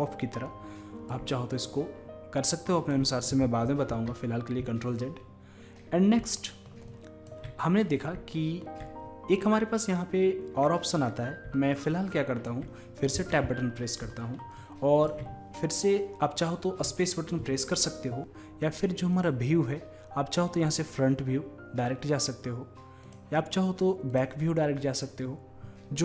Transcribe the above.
Of की तरह। आप चाहो तो इसको कर सकते हो अपने अनुसार से, मैं बाद में बताऊंगा, फ़िलहाल के लिए Ctrl+Z। एंड नेक्स्ट हमने देखा कि एक हमारे पास यहाँ पे और ऑप्शन आता है। मैं फ़िलहाल क्या करता हूँ, फिर से टैब बटन प्रेस करता हूँ और फिर से आप चाहो तो स्पेस बटन प्रेस कर सकते हो, या फिर जो हमारा व्यू है आप चाहो तो यहाँ से फ्रंट व्यू डायरेक्ट जा सकते हो, या आप चाहो तो बैक व्यू डायरेक्ट जा सकते हो।